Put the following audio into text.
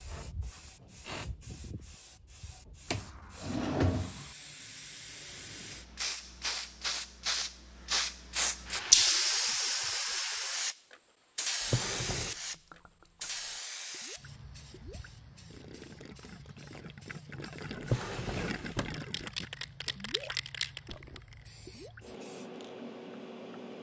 (no speech)